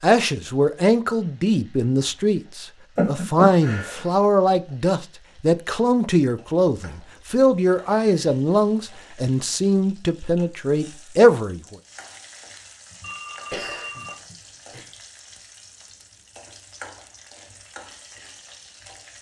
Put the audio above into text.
Ashes were ankle-deep in the streets. A fine, flour-like dust that clung to your clothing, filled your eyes and lungs, and seemed to penetrate everywhere.